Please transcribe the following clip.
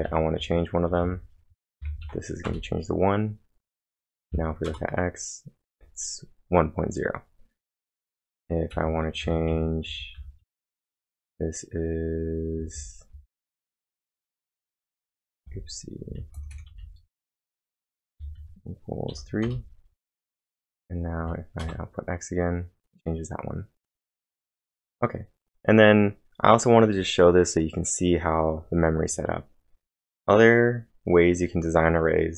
I want to change one of them. This is going to change to 1. Now if we look at x, it's 1.0. If I want to change, this is, oopsie, equals 3. And now if I output x again, it changes that one. Okay, and then I also wanted to just show this so you can see how the memory is set up. Other ways you can design arrays